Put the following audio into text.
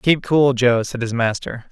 "Keep cool, Joe," said his master.